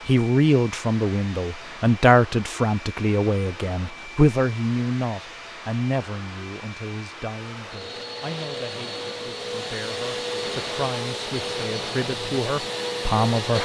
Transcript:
He reeled from the window and darted frantically away again, whither he knew not, and never knew until his dying day. I know the hatred which will bear her, the crimes which they attribute to her, palm of her